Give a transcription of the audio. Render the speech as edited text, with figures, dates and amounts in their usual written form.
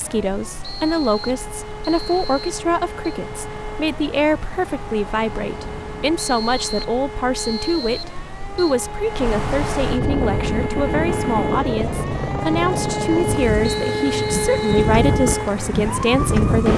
Mosquitoes, and the locusts, and a full orchestra of crickets made the air perfectly vibrate, insomuch that old Parson Too-Wit, who was preaching a Thursday evening lecture to a very small audience, announced to his hearers that he should certainly write a discourse against dancing for the